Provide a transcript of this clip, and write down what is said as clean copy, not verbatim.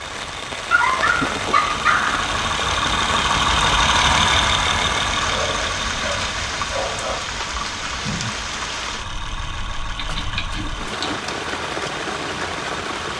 (no speech)